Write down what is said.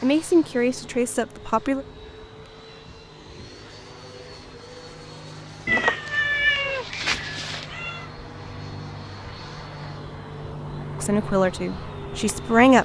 It may seem curious to trace up the popular... and a quill or two. She sprang up,